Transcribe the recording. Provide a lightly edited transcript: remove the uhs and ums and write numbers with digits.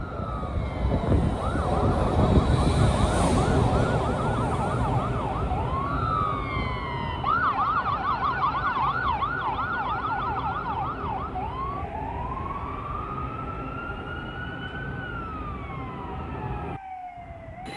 (no speech)